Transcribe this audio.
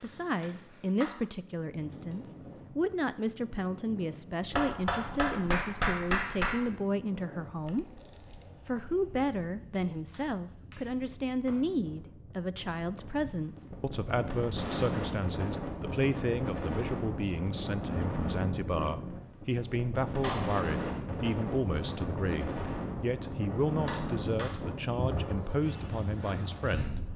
Besides, in this particular instance, would not Mr. Pendleton be especially interested in Mrs. Perew's taking the boy into her home? For who better than himself could understand the need of a child's presence? Of adverse circumstances, the plaything of the miserable beings sent to him from Zanzibar, he has been baffled and worried, even almost to the grave. Yet he will not desert the charge imposed upon him by his friend,